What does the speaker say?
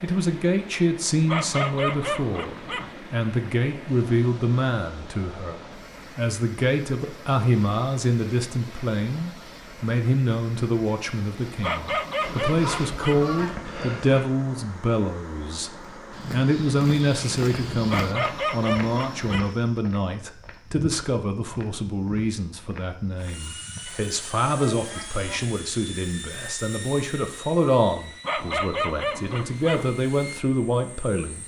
It was a gate she had seen somewhere before, and the gate revealed the man to her, as the gate of Ahimaaz in the distant plain made him known to the watchmen of the king. The place was called the Devil's Bellows, and it was only necessary to come there on a March or November night to discover the forcible reasons for that name. His father's occupation would have suited him best, and the boy should have followed on. These were collected, and together they went through the white paling.